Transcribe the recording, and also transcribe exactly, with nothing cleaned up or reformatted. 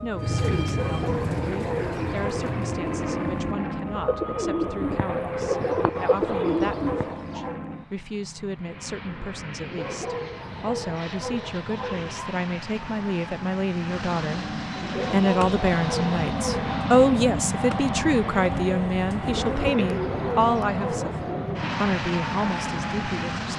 No, seriously, Doctor Henry. There are circumstances in which one cannot, except through cowardice. I offer you that refuge. Refuse to admit certain persons at least. Also, I beseech your good grace that I may take my leave at my lady your daughter, and at all the barons and knights. Oh, yes, if it be true, cried the young man, he shall pay me all I have suffered. Honor being almost as deeply interested